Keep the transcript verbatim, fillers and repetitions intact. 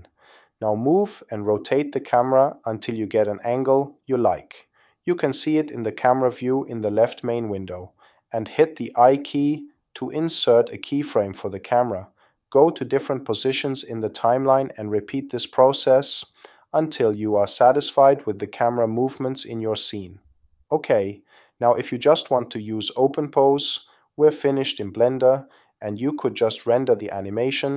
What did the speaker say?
Now move and rotate the camera until you get an angle you like. You can see it in the camera view in the left main window, and hit the I key to insert a keyframe for the camera. Go to different positions in the timeline and repeat this process until you are satisfied with the camera movements in your scene. Okay, now if you just want to use open pose, we're finished in Blender, and you could just render the animation